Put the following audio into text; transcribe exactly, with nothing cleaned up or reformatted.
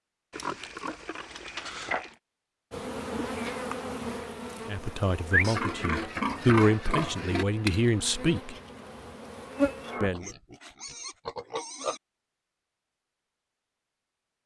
Appetite of the multitude, who were impatiently waiting to hear him speak. Man.